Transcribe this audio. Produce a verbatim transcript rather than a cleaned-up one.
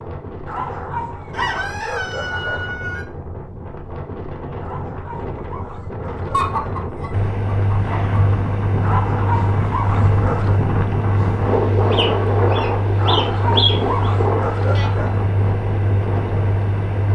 (no speech)